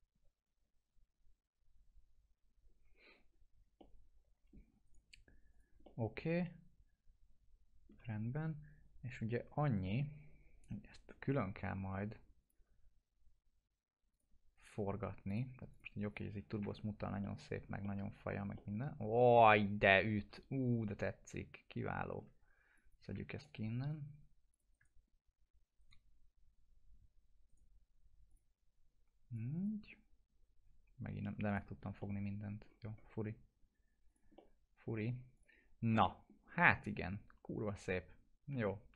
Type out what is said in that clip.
Oké. Rendben. És ugye annyi, hogy ezt külön kell majd forgatni. Tehát most egy oké, ez egy Turbo Smooth-tal nagyon szép, meg nagyon faja, meg minden. Oj, de üt! De tetszik. Kiváló. Szedjük ezt ki innen. Így. Megint nem, de meg tudtam fogni mindent. Jó, furi. Furi. Na, hát igen. Kurva szép. Jó.